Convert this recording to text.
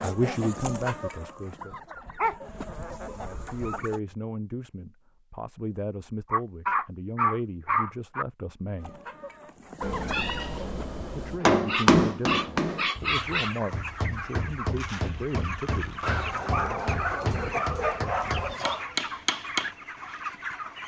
I wish you would come back with us, Grosbeak. My appeal carries no inducement, possibly that of Smith Oldwick and the young lady who just left us, May. The trail became more difficult, but was well marked and showed indications of great antiquity.